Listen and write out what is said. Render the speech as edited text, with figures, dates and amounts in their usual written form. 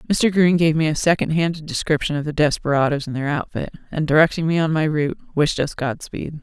Mr. Green gave me a second-handed description of the desperados and their outfit, and directing me on my route, wished us Godspeed.